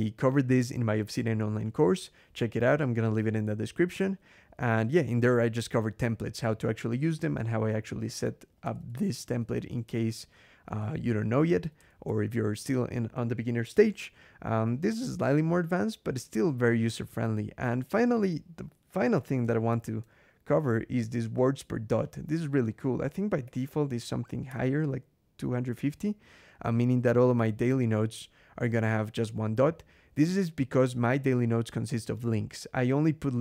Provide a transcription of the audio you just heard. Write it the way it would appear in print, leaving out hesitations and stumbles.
covered this in my Obsidian online course. Check it out. I'm going to leave it in the description. And yeah, in there I just covered templates, how to actually use them and how I actually set up this template in case you don't know yet, or if you're still on the beginner stage. This is slightly more advanced, but it's still very user-friendly. And finally, the final thing that I want to cover is this words per dot. This is really cool. I think by default is something higher, like 250, meaning that all of my daily notes are gonna have just 1 dot. This is because my daily notes consist of links. I only put